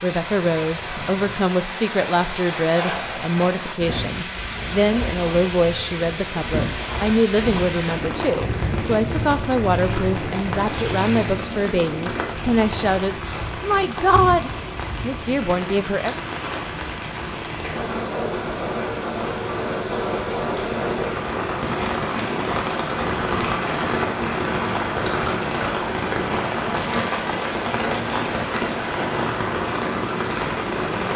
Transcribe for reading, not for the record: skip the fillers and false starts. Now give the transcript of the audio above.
Rebecca rose, overcome with secret laughter, dread, and mortification. Then, in a low voice, she read the couplet I knew Living would remember too. So I took off my waterproof and wrapped it round my books for a baby. Then I shouted, "My God!" Miss Dearborn gave her